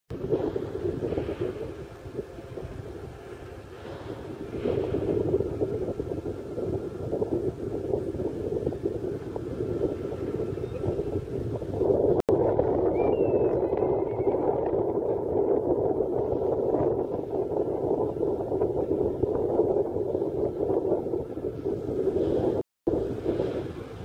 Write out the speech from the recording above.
(no speech)